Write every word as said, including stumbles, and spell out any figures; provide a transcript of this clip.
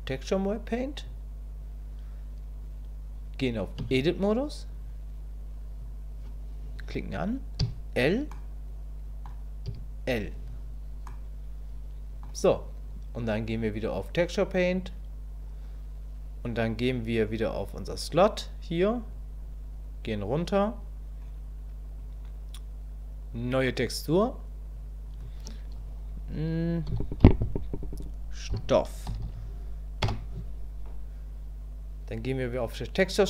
Texture Mode Paint, gehen auf Edit-Modus, klicken an, L, L. So, und dann gehen wir wieder auf Texture Paint und dann gehen wir wieder auf unser Slot hier, gehen runter, neue Textur, hm, Stoff. Dann gehen wir auf Texture